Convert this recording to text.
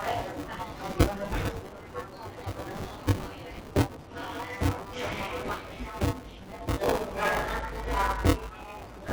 (no speech)